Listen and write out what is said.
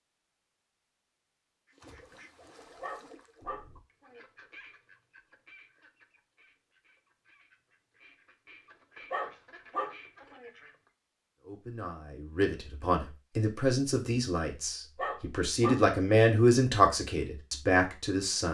Open eye riveted upon him. In the presence of these lights, he proceeded like a man who is intoxicated, back to the sun.